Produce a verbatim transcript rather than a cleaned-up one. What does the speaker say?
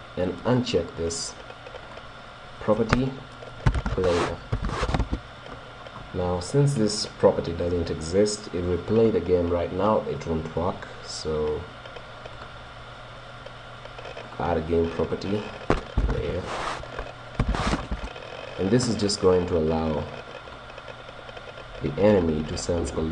and uncheck this property player. Now since this property doesn't exist, if we play the game right now it won't work. So add a game property player, and this is just going to allow the enemy to sense